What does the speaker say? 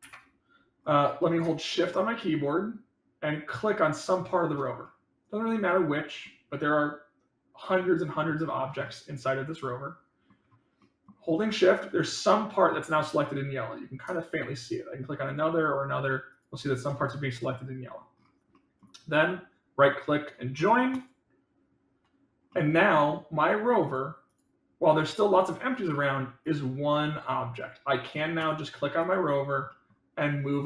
let me hold Shift on my keyboard and click on some part of the rover. Doesn't really matter which, but there are hundreds and hundreds of objects inside of this rover. Holding Shift, there's some part that's now selected in yellow. You can kind of faintly see it. I can click on another or another. We'll see that some parts are being selected in yellow. Then right-click and join. And now my rover, while there's still lots of empties around, is one object. I can now just click on my rover and move